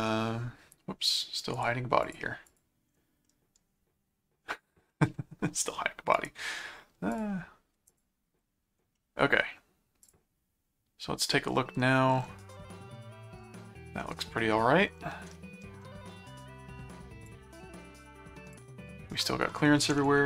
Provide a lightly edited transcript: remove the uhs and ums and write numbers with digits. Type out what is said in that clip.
Whoops, still hiding a body here. Still hiding a body. Okay. So let's take a look now. That looks pretty alright. We still got clearance everywhere.